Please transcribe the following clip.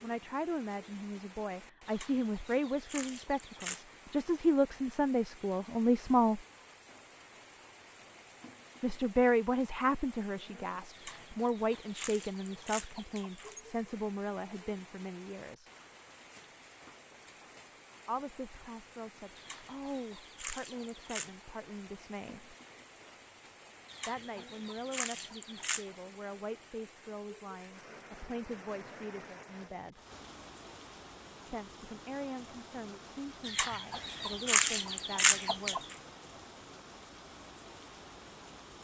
When I try to imagine him as a boy, I see him with gray whiskers and spectacles, just as he looks in Sunday school, only small. "Mr. Barry, what has happened to her?" she gasped, more white and shaken than the self-contained, sensible Marilla had been for many years. All the fifth-class girls said, "Oh," partly in excitement, partly in dismay. That night, when Marilla went up to the east gable, where a white-faced girl was lying, a plaintive voice greeted her from the bed. Spence, with an airy unconcern that seemed to imply that a little thing like that wasn't work.